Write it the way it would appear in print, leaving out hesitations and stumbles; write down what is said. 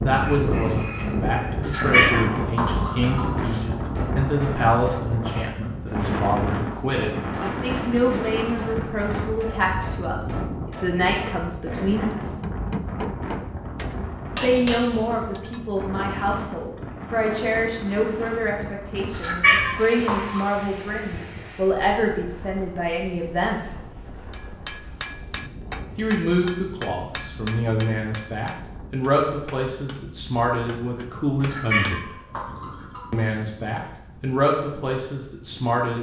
That was the way he came back to the treasure of the ancient kings of Egypt and to the palace of enchantment that his father had quitted. I think no blame or reproach will attach to us if the night comes between us. Say no more of the people of my household, for I cherish no further expectation that the spring and its marble brim will ever be defended by any of them." He removed the cloths from the young man's back and rubbed the places that smarted with a cooling unguent.